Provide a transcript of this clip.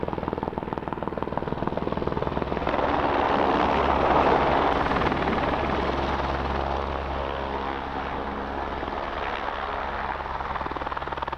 (no speech)